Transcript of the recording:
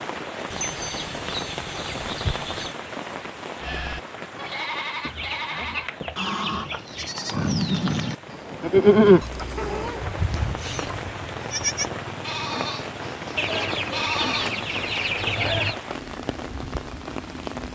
(no speech)